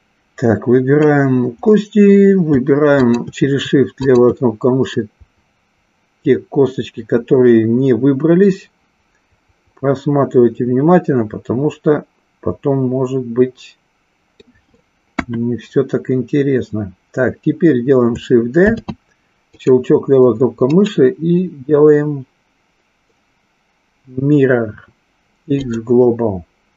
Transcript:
Так, выбираем кости, выбираем через Shift левая кнопка мыши те косточки, которые не выбрались. Просматривайте внимательно, потому что потом может быть не все так интересно. Так, теперь делаем Shift-D, щелчок левая кнопка мыши и делаем Mirror X Global.